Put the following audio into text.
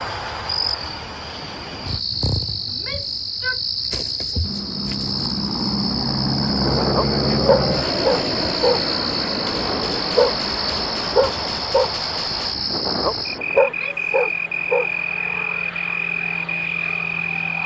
(no speech)